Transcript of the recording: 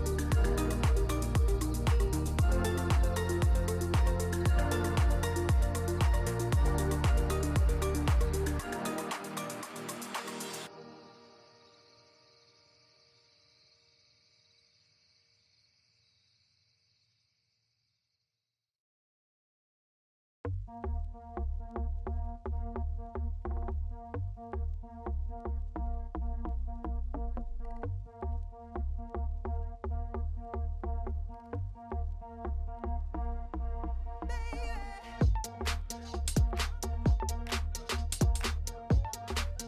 (no speech)